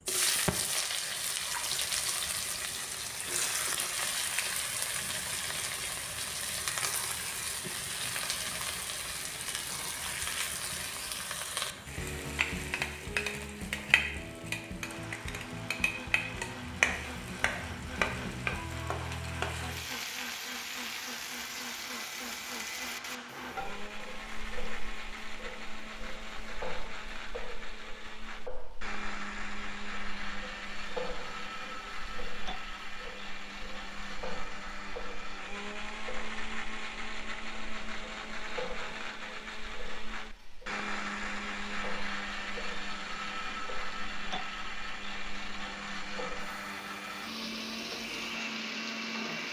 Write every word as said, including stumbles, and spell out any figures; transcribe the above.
(no speech)